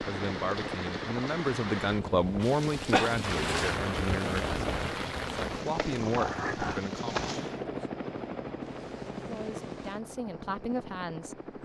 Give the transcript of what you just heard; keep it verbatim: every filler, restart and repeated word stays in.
has been barbecuing, and the members of the gun club warmly congratulated their engineer and artisan. Cyclopean work has been accomplished. Dancing and clapping of hands.